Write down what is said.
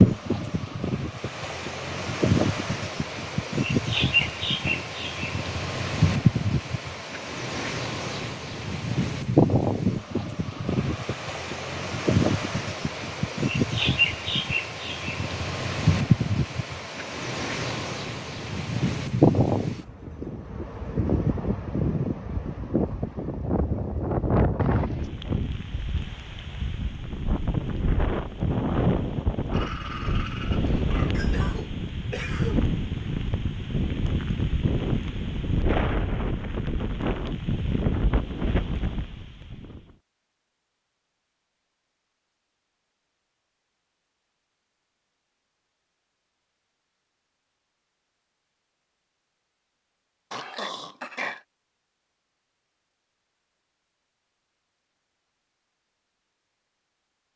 (no speech)